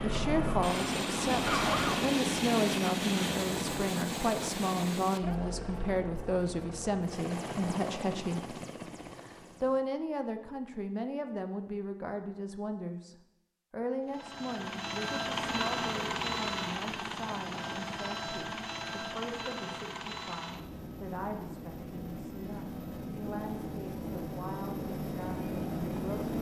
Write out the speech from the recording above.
The shear falls, except when the snow is melting in early spring, are quite small in volume as compared with those of Yosemite and Hetch Hetchy. Though in any other country, many of them would be regarded as wonders. Early next morning, visit the small village on the north side in South Peak, the first of the 65 that I discovered in the Sierra, in landscapes of wild and